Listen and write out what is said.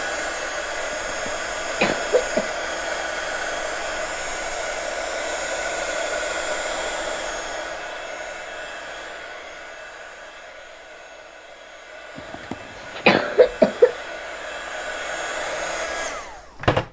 (no speech)